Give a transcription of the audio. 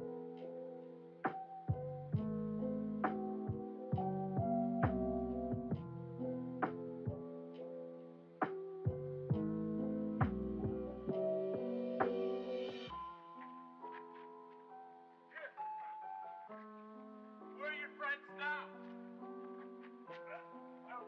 Where are your friends now?